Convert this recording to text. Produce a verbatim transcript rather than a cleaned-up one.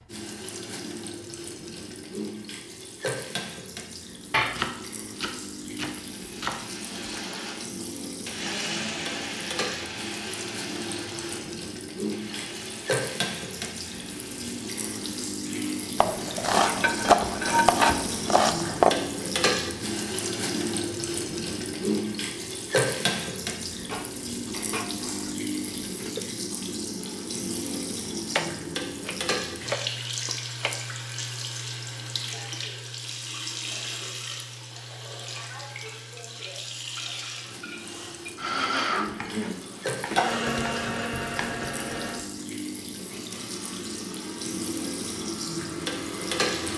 (no speech)